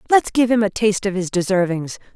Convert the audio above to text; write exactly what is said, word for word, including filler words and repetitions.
Let's give him a taste of his deservings,